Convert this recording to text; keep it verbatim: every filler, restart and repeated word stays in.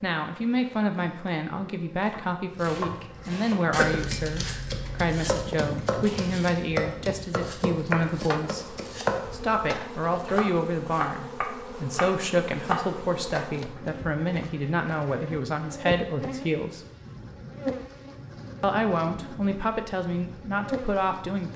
Now, if you make fun of my plan, I'll give you bad coffee for a week. And then where are you, sir? Cried Missus Joe, tweaking him by the ear, just as if he was one of the boys. Stop it, or I'll throw you over the barn. And so shook and hustled poor Stuffy, that for a minute he did not know whether he was on his head or his heels. Well, I won't, only Poppet tells me not to put off doing